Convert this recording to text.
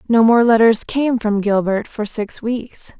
No more letters came from Gilbert for 6 weeks.